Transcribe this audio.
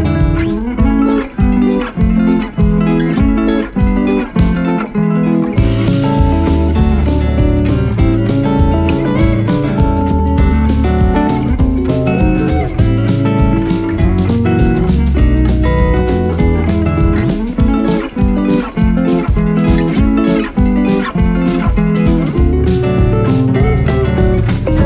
(no speech)